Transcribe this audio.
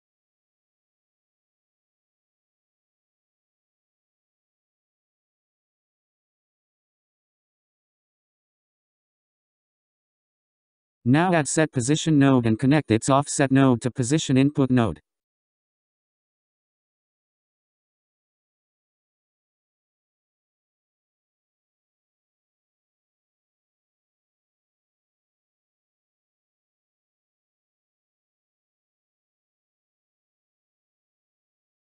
Now add set position node and connect its offset node to position input node.